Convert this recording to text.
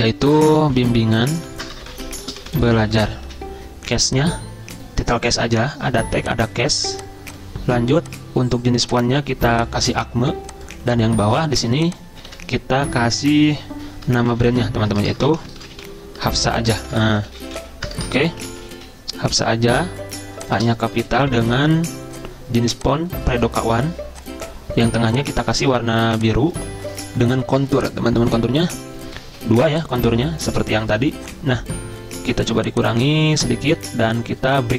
yaitu bimbingan belajar. Case-nya title case aja, ada tag, ada case. Lanjut, untuk jenis fontnya kita kasih Acme, dan yang bawah di sini kita kasih nama brandnya teman-teman, yaitu Hafsa aja. Nah, oke, Hafsa aja, A-nya kapital dengan jenis font Predo K1. Yang tengahnya kita kasih warna biru dengan kontur teman-teman, konturnya 2 ya, konturnya seperti yang tadi. Nah, kita coba dikurangi sedikit dan kita break